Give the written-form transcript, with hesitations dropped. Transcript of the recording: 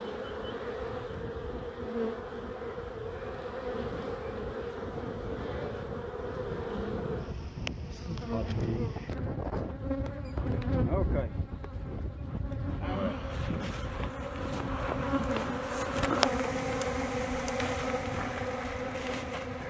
Mhm. Copy. Okay. All right.